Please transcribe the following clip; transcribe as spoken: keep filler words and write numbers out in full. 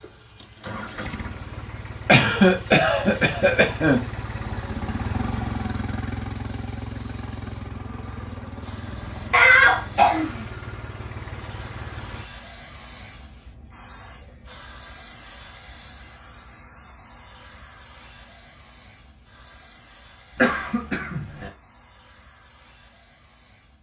(no speech)